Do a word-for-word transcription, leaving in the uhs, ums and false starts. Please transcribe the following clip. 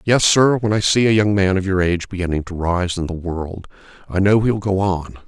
Yes, sir, when I see a young man of your age beginning to rise in the world, I know he'll go on,